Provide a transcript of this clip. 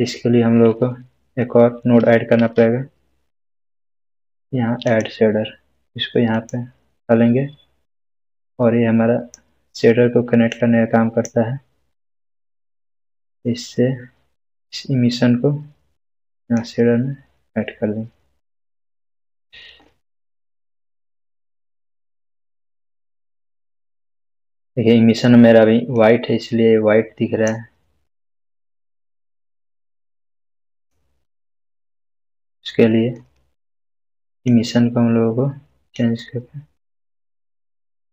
इसके लिए हम लोग को एक और नोड ऐड करना पड़ेगा, यहाँ ऐड शेडर, इसको यहाँ पे डालेंगे और ये हमारा शेडर को कनेक्ट करने का काम करता है। इससे इस इमिशन को यहाँ शेडर में ऐड कर देंगे। देखिए इमिशन मेरा अभी वाइट है इसलिए वाइट दिख रहा है। इसके लिए इमिशन को हम लोगों को चेंज करके